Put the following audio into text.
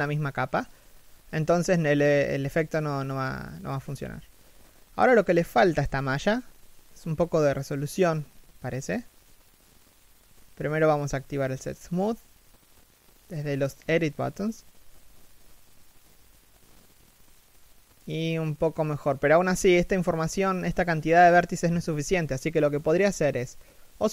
la misma capa, entonces el efecto no va a funcionar. Ahora lo que le falta a esta malla es un poco de resolución, parece. Primero vamos a activar el Set Smooth desde los Edit Buttons. Y un poco mejor, pero aún así esta información, esta cantidad de vértices no es suficiente, así que lo que podría hacer es